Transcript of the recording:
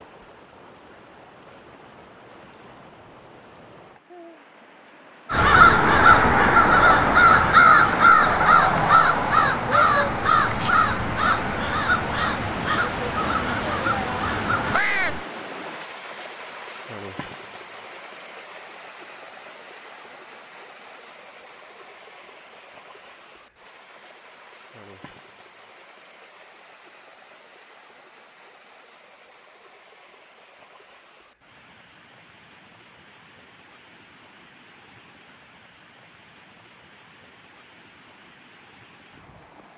(no speech)